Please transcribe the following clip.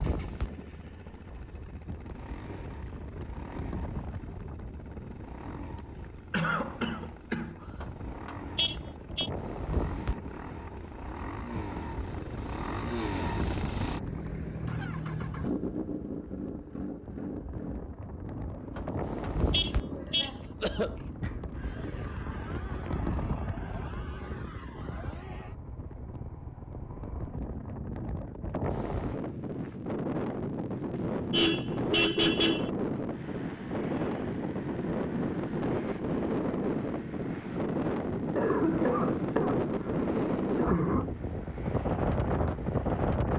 (no speech)